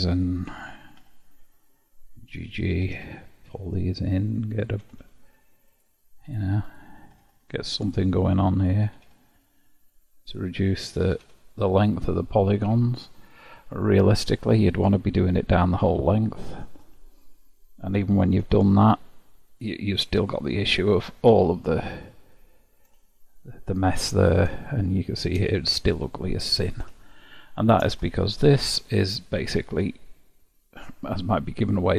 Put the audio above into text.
And GG, pull these in, get a, you know, get something going on here to reduce the length of the polygons. Realistically, you'd want to be doing it down the whole length, and even when you've done that, you've still got the issue of all of the mess there, and you can see here it's still ugly as sin. And that is because this is basically, as might be given away